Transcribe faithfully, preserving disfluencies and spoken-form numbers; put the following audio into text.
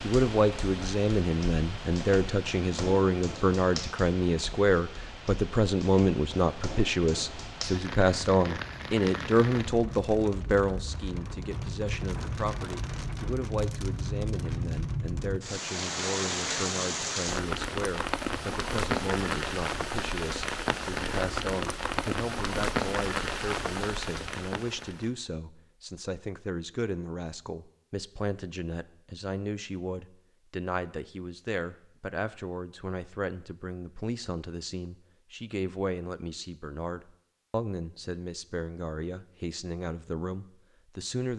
He would have liked to examine him then, and there touching his luring of Bernard to Crimea Square, but the present moment was not propitious, so he passed on. In it, Durham told the whole of Beryl's scheme to get possession of the property. He would have liked to examine him then, and there touching his luring of Bernard to Crimea Square, but the present moment was not propitious, so he passed on. I could help him back to life with careful nursing, and I wish to do so, since I think there is good in the rascal. Miss Plantagenet, as I knew she would, denied that he was there, but afterwards, when I threatened to bring the police onto the scene, she gave way and let me see Bernard. "Long then," said Miss Berengaria, hastening out of the room. "The sooner